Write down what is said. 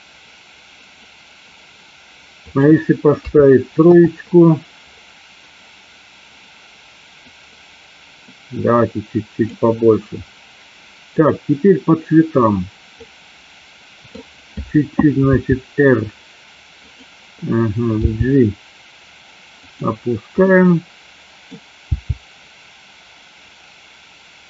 А если поставить троечку, давайте чуть-чуть побольше. Так, теперь по цветам. Чуть-чуть, значит, R, G опускаем.